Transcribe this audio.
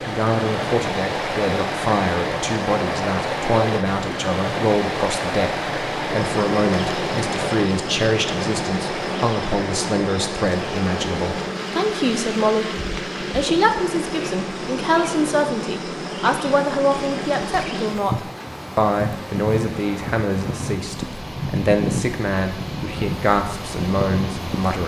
Guard on the quarterdeck glared up fire at the two bodies that, twined about each other, rolled across the deck, and for a moment, Mr. Freer's cherished existence hung upon the slenderest thread imaginable. "Thank you," said Molly. And she left Mrs. Gibson in careless uncertainty as to whether her offer would be accepted or not. The noise of these hammers ceased, and then the sick man, who heard gasps and moans, muttering.